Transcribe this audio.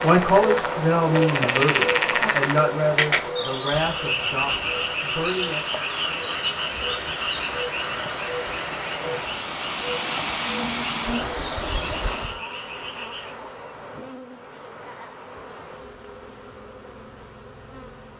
Why call it now meaning murder, and not rather the wrath of God, burning up the